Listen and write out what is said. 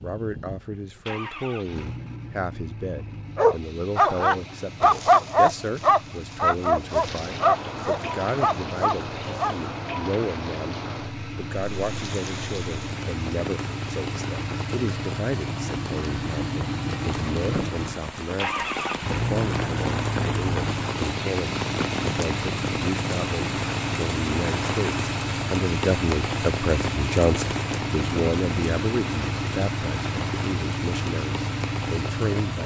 Robert offered his friend Tourmaline half his bed, and the little fellow accepted it. "Yes, sir," was Tourmaline's reply. "But the God of the Bible can't do no one, ma'am. But God watches over children and never forsakes them." "It is divided," said Tourmaline promptly, "into North and South America. The former belongs to the English and Canada, while the Newfoundland to the United States, under the government of President Johnson, was one of the Aborigines baptized by the English missionaries and trained by